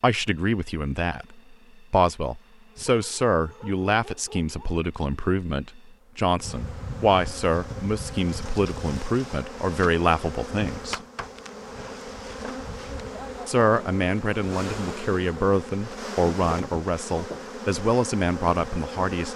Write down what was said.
I should agree with you in that. Boswell. So, sir, you laugh at schemes of political improvement. Johnson. Why, sir, most schemes of political improvement are very laughable things. Sir, a man bred in London will carry a burthen, or run, or wrestle, as well as a man brought up in the hardiest